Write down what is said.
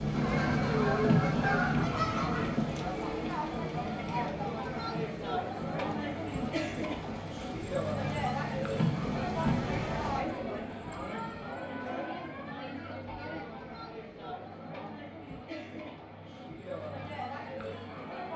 (no speech)